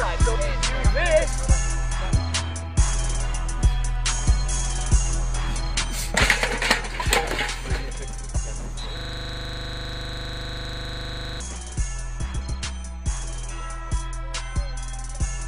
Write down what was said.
(no speech)